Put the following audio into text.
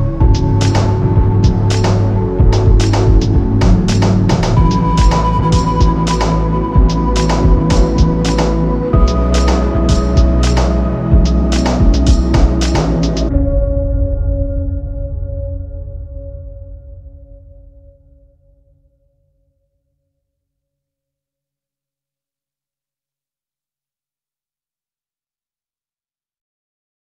(no speech)